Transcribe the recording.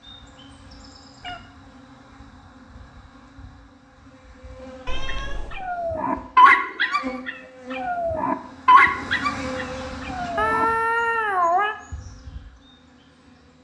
(no speech)